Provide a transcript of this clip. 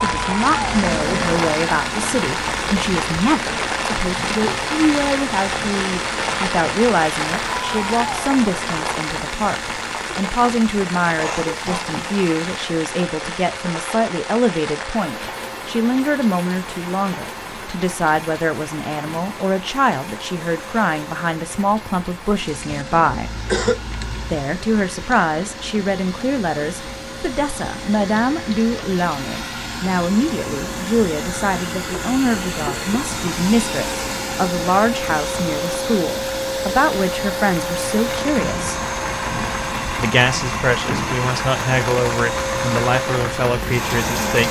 She does not know her way about the city, and she is never supposed to go anywhere without her leave. Without realizing it, she had walked some distance into the park, and pausing to admire a bit of distant view that she was able to get from a slightly elevated point, she lingered a moment or two longer, to decide whether it was an animal or a child that she heard crying behind a small clump of bushes nearby. There, to her surprise, she read in clear letters, "Fidessa, Madame du Launy." Now immediately, Julia decided that the owner of the dog must be the mistress of the large house near the school, about which her friends were so curious. "The gas is precious. We must not haggle over it, and the life of a fellow creature is at stake